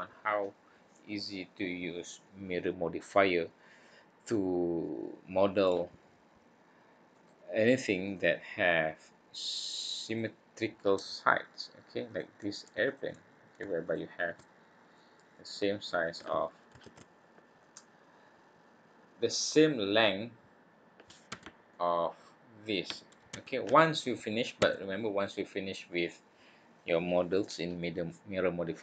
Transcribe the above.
how easy to use mirror modifier to model anything that have symmetrical sides, okay, like this airplane, okay, whereby you have the same size of the same length of this. Okay, once you finish, but remember, once you finish with your models in mirror modifier,